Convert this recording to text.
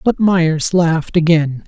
But Myers laughed again.